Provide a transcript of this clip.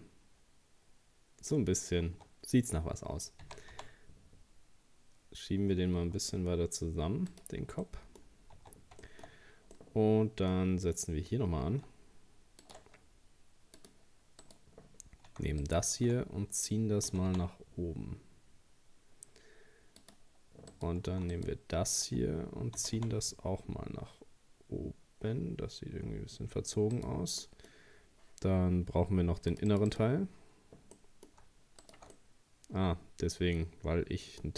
So ein bisschen. Sieht's nach was aus. Schieben wir den mal ein bisschen weiter zusammen, den Kopf. Und dann setzen wir hier nochmal an. Nehmen das hier und ziehen das mal nach oben. Und dann nehmen wir das hier und ziehen das auch mal nach oben. Das sieht irgendwie ein bisschen verzogen aus. Dann brauchen wir noch den inneren Teil. Deswegen, weil ich einen